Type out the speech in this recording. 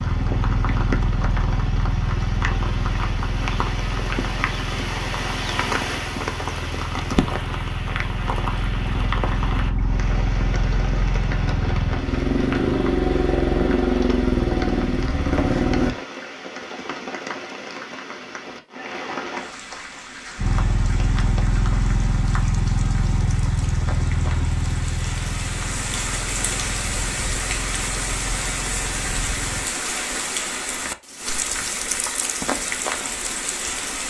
(no speech)